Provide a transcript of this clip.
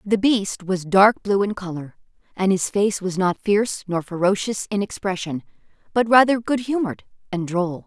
The beast was dark blue in color, and his face was not fierce nor ferocious in expression, but rather good-humored and droll.